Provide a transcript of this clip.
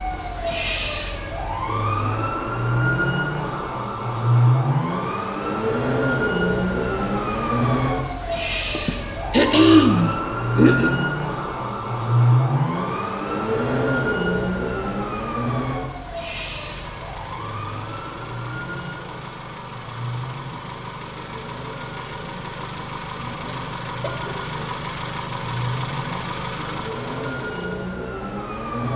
(no speech)